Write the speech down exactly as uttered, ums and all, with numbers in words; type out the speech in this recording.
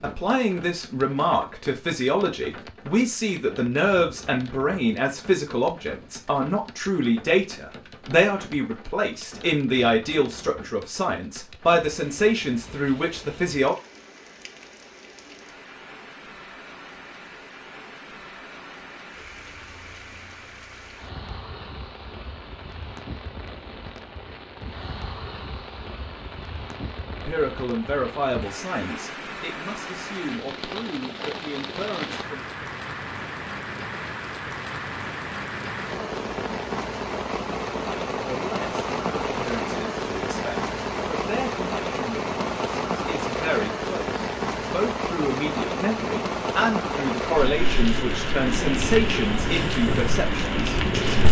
applying this remark to physiology, we see that the nerves and brain as physical objects are not truly data. They are to be replaced, in the ideal structure of science, by the sensations through which the physio- empirical and verifiable science, it must assume or prove that the inference from the less coherence is to expect, but their connection with consciousness is very close, both through immediate memory and through the correlations which turn sensations into perceptions.